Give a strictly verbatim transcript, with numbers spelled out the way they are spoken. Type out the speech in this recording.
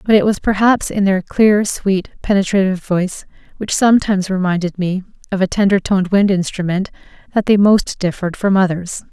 but it was perhaps in their clear, sweet, penetrative voice, which sometimes reminded me of a tender-toned wind instrument, that they most differed from others.